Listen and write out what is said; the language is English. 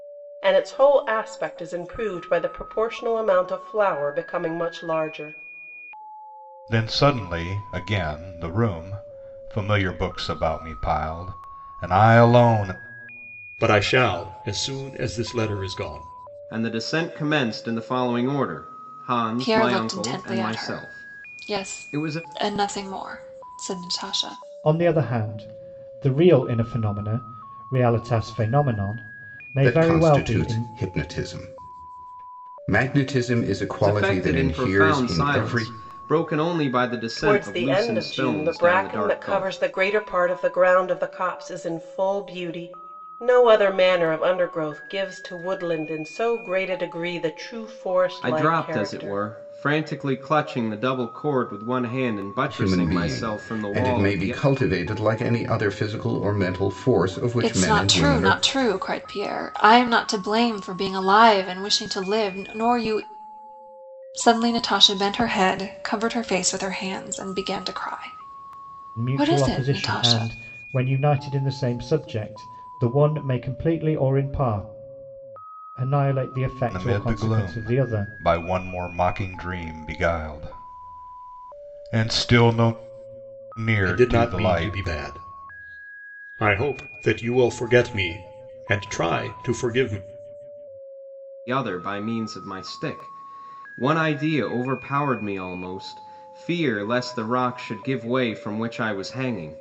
and its whole aspect is improved by the proportional amount of flower becoming much larger. Then suddenly, again, the room, familiar books about me piled, and I alone. But I shall, as soon as this letter is gone. And the descent commenced in the following order: Hans, Pierre my uncle, and myself. Yes, it was and nothing more, said Natasha. On the other hand, the real inner phenomena, realitas phenomenon, may very well be hypnotism. Magnetism is a quality that inheres in every... broken only by the descent of loosened stones. The bracken that covers the greater part of the ground of the copse is in full beauty. No other manner of undergrowth gives to woodland in so great a degree the true forest-like character. I dropped, as it were, frantically clutching the double cord with one hand and buttressing myself from the wall. And it may be cultivated like any other physical or mental force of which men and women... It's not true, not true, cried Pierre. I am not to blame for being alive and wishing to live, nor you... Suddenly Natasha bent her head, covered her face with her hands, and began to cry. What is it, Natasha? And, when united in the same subject, the one may completely or in part annihilate the effect or consequence of the other. By one more mocking dream beguiled. And still no near to the light. I did not mean to be bad. I hope that you will forget me, and try to forgive me. The other by means of my stick. One idea overpowered me almost, fear lest the rock should give way from which I was hanging.